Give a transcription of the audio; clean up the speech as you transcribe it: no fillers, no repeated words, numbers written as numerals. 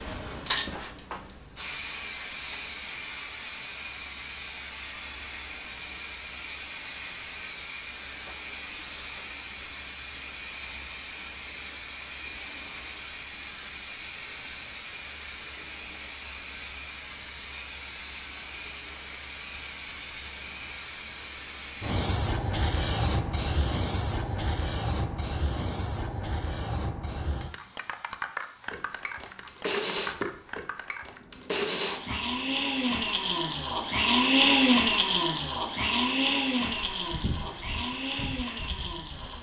(no speech)